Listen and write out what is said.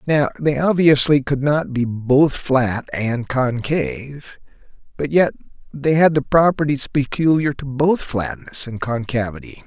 Now, they obviously could not be both flat and concave, but yet they had the properties peculiar to both flatness and concavity.